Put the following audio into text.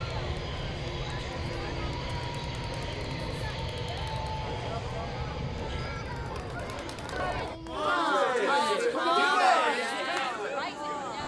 (no speech)